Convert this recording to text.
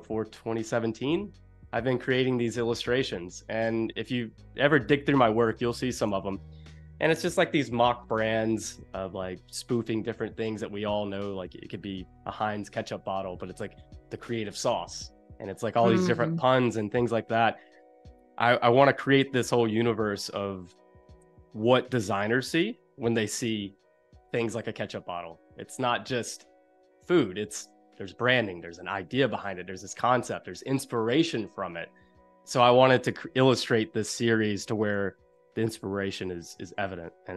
for 2017, I've been creating these illustrations. And if you ever dig through my work, you'll see some of them. And it's just like these mock brands of like spoofing different things that we all know. Like it could be a Heinz ketchup bottle, but it's like the creative sauce. And it's like all these different puns and things like that. I want to create this whole universe of what designers see when they see things like a ketchup bottle. It's not just food. There's branding, there's an idea behind it, there's this concept, there's inspiration from it. So I wanted to illustrate this series to where the inspiration is evident. And